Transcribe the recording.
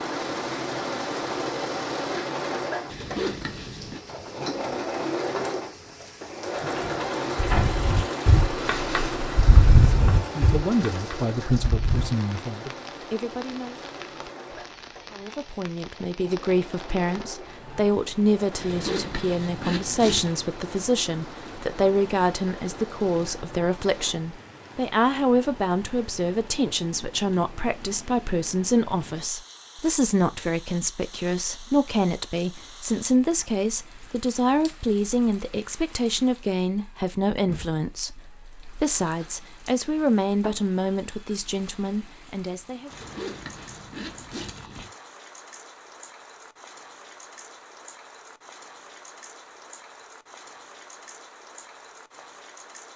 Until London, replied the principal person in the hall. Everybody knows. However poignant may be the grief of parents, they ought never to let it appear in their conversations with the physician that they regard him as the cause of their affliction. They are, however, bound to observe attentions which are not practised by persons in office. This is not very conspicuous, nor can it be, since in this case the desire of pleasing and the expectation of gain have no influence. Besides, as we remain but a moment with these gentlemen, and as they have